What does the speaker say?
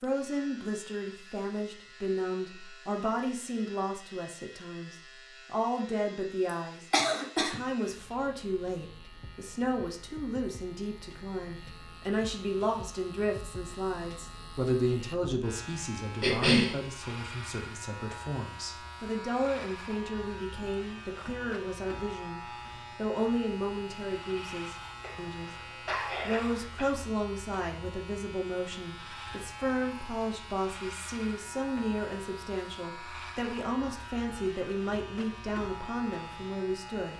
Frozen, blistered, famished, benumbed, our bodies seemed lost to us at times, all dead but the eyes. Time was far too late. The snow was too loose and deep to climb, and I should be lost in drifts and slides. Whether the intelligible species are derived by the soul from certain separate forms. For the duller and fainter we became, the clearer was our vision, though only in momentary glimpses. Rose close alongside with a visible motion. Its firm, polished bosses seemed so near and substantial that we almost fancied that we might leap down upon them from where we stood.